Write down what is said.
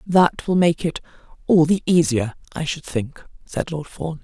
"That will make it all the easier, I should think," said Lord Fawn.